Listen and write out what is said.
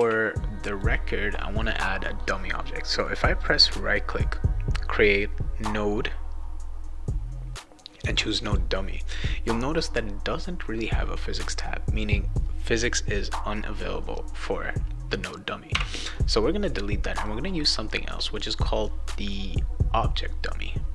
For the record, I want to add a dummy object. So if I press right click, create node, and choose node dummy, you'll notice that it doesn't really have a physics tab, meaning physics is unavailable for the node dummy. So we're going to delete that, and we're going to use something else, which is called the object dummy.